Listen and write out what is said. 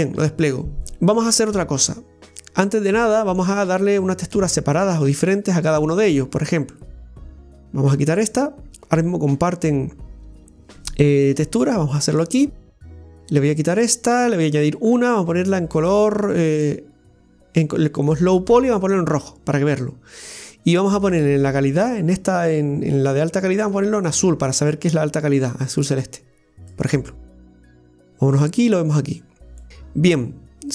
Bien, lo despliego. Vamos a hacer otra cosa. Antes de nada, vamos a darle unas texturas separadas o diferentes a cada uno de ellos. Por ejemplo, vamos a quitar esta. Ahora mismo comparten texturas. Vamos a hacerlo aquí. Le voy a quitar esta, le voy a añadir una. Vamos a ponerla en color, como es low poly, vamos a ponerlo en rojo para que verlo. Y vamos a poner en la calidad, en la de alta calidad, vamos a ponerlo en azul para saber qué es la alta calidad, azul celeste, por ejemplo. Vámonos aquí y lo vemos aquí. Bien.